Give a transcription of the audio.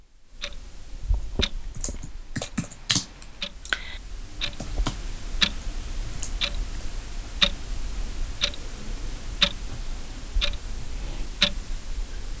(no speech)